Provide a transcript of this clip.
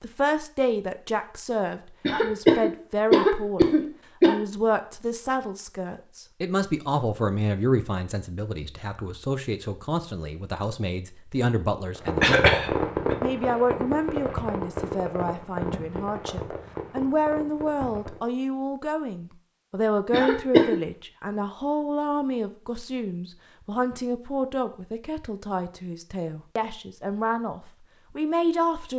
The first day that Jack served he was fed very poorly, and was worked to the saddle skirts. It must be awful for a man of your refined sensibilities to have to associate so constantly with the housemaids, the under butlers, and the footmen. Maybe I won't remember your kindness if ever I find you in hardship. And where in the world are you all going? Well, they were going through a village, and a whole army of gossoons were hunting a poor dog with a kettle tied to his tail, the ashes, and ran off. We made after